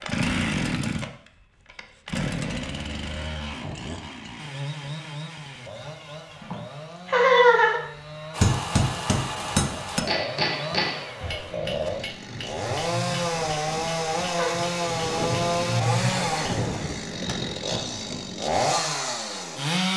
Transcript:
(no speech)